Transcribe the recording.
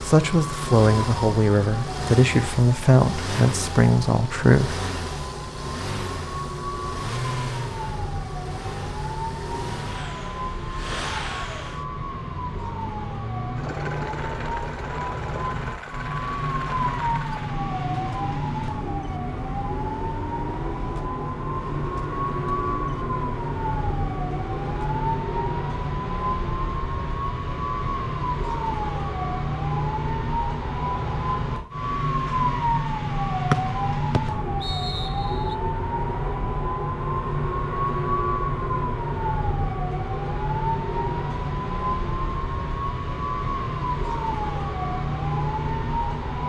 Such was the flowing of the holy river that issued from the fount whence springs all truth.